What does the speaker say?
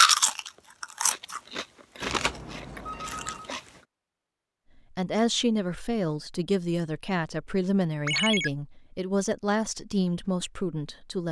And as she never failed to give the other cat a preliminary hiding, it was at last deemed most prudent to let